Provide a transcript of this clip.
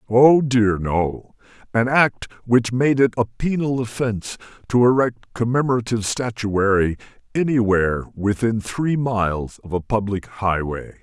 Oh dear, no. An act which made it a penal offense to erect commemorative statuary anywhere within 3 miles of a public highway.